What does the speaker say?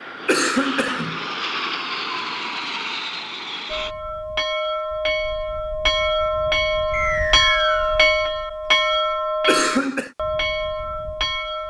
(no speech)